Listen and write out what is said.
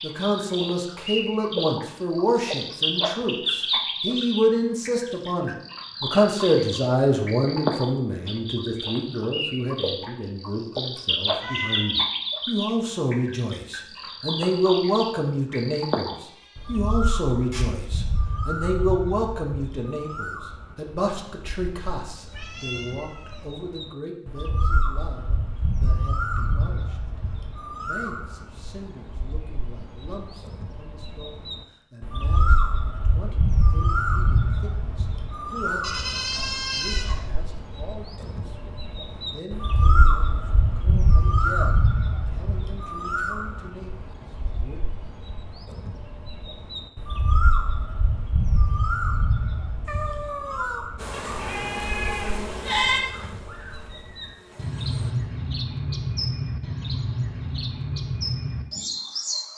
The consul must cable at once for warships and troops. He would insist upon it. The concierge's eyes wandered from the man to the 3 girls who had entered and grouped themselves behind him. You also rejoice, and they will welcome you to Naples. You also rejoice, and they will welcome you to Naples. At Boscatry Casa, they walked over the great beds of lava that had demolished it. Banks of cinders looking like lumps of pumice stone that massed 20 to 30 feet in thickness throughout the house. Reached past all posts. Then came Colonel Abigail, telling them to return to Naples.